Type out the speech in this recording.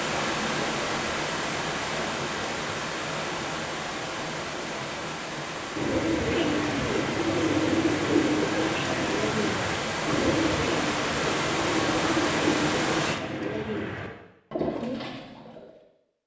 (no speech)